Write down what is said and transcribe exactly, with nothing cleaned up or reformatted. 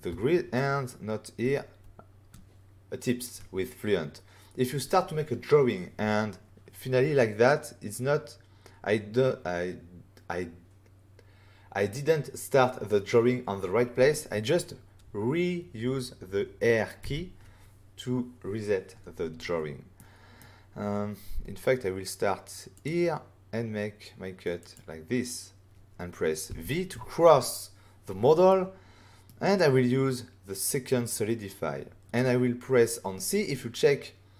the grid, and not here, tips with Fluent. If you start to make a drawing and finally like that, it's not, I do, I, I, I didn't start the drawing on the right place. I just reuse the R key to reset the drawing. Um, in fact, I will start here and make my cut like this and press V to cross the model, and I will use the second solidify, and I will press on C. If you check